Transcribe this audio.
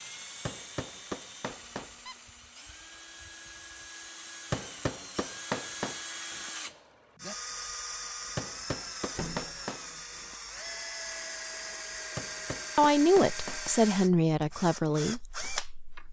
Yep. "How I knew it," said Henrietta cleverly.